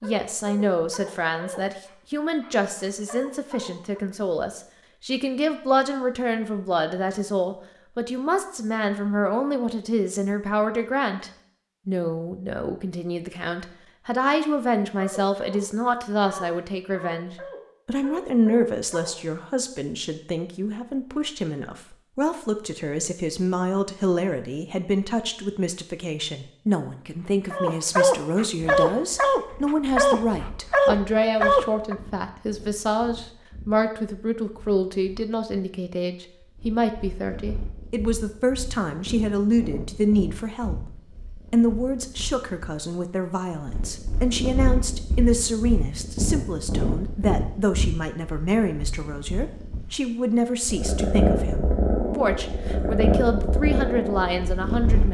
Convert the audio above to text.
Yes, I know, said Franz, that human justice is insufficient to console us. She can give blood in return for blood, that is all, but you must demand from her only what it is in her power to grant. No, no, continued the Count. Had I to avenge myself, it is not thus I would take revenge. But I'm rather nervous lest your husband should think you haven't pushed him enough. Ralph looked at her as if his mild hilarity had been touched with mystification. No one can think of me as Mr. Rosier does. No one has the right. Andrea was short and fat. His visage, marked with brutal cruelty, did not indicate age. He might be 30. It was the first time she had alluded to the need for help, and the words shook her cousin with their violence, and she announced in the serenest, simplest tone that, though she might never marry Mr. Rosier, she would never cease to think of him. Where they killed 300 lions and 100 men.